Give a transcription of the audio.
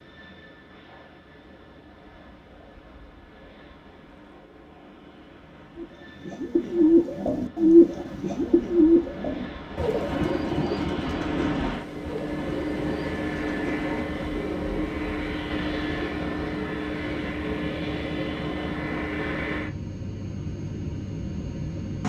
(no speech)